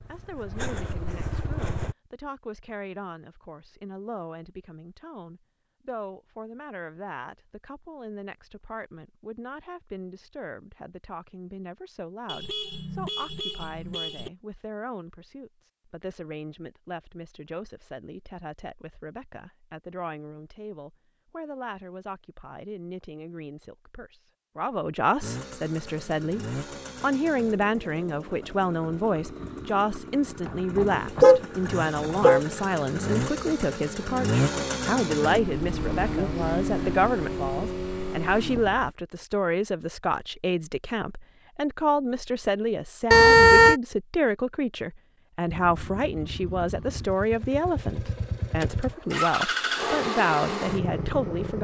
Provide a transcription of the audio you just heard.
As there was music in the next room, the talk was carried on, of course, in a low and becoming tone, though, for the matter of that, the couple in the next apartment would not have been disturbed had the talking been ever so loud, so occupied were they with their own pursuits. But this arrangement left Mr. Joseph Sedley tête à tête with Rebecca at the drawing room table, where the latter was occupied in knitting a green silk purse. "Bravo, Jos," said Mr. Sedley. On hearing the bantering of which well-known voice, Jos instantly relapsed into an alarmed silence and quickly took his departure. How delighted Miss Rebecca was at the government balls, and how she laughed at the stories of the Scotch aides de camp, and called Mr. Sedley a sad, wicked, satirical creature, and how frightened she was at the story of the elephant. That's perfectly well, but vowed that he had totally forgotten